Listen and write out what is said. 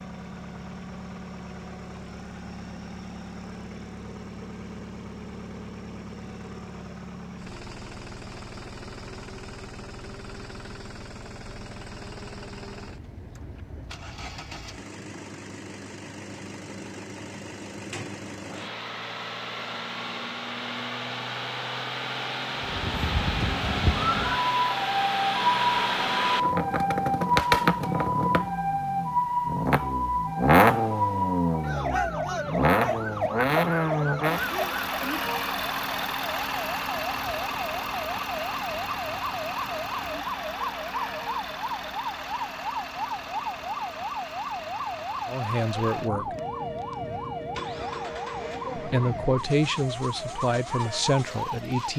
All hands were at work, and the quotations were supplied from the central at 18